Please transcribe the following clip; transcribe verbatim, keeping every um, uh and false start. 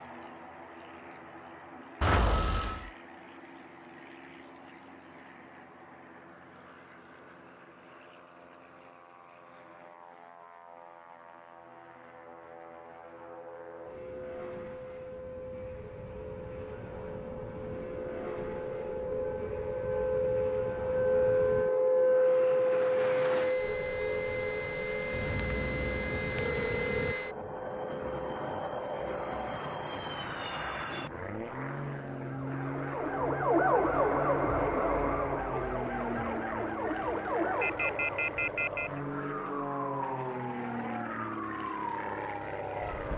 (no speech)